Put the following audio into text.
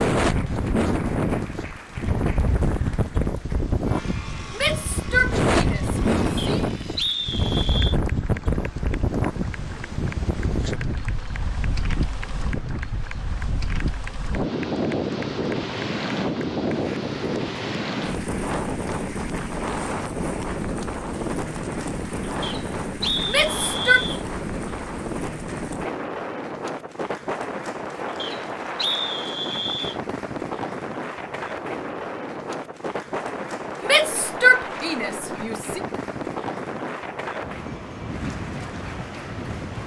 You see?